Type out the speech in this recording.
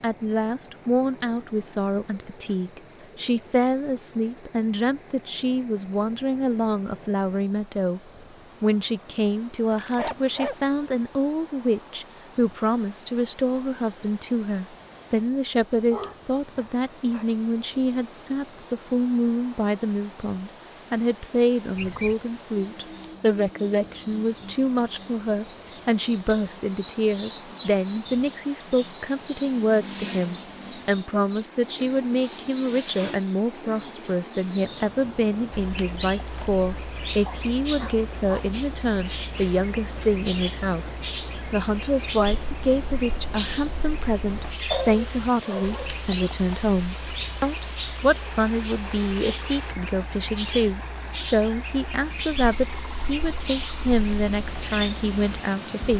At last, worn out with sorrow and fatigue, she fell asleep and dreamt that she was wandering along a flowery meadow, when she came to a hut where she found an old witch who promised to restore her husband to her. Then the shepherdess thought of that evening when she had sat at the full moon by the mill pond, and had played on the golden flute. The recollection was too much for her, and she burst into tears. Then the nixy spoke comforting words to him, and promised that she would make him richer and more prosperous than he had ever been in his life before, if he would give her in return the youngest thing in his house. The hunter's wife gave the witch a handsome present, thanked her heartily, and returned home. He thought what fun it would be if he could go fishing too, so he asked the rabbit if he would take him the next time he went out to fish.